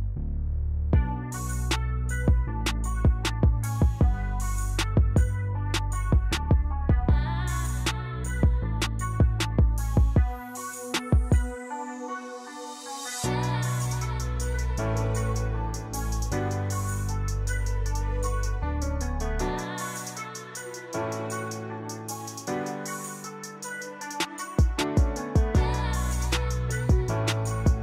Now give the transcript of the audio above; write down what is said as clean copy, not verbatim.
(no speech)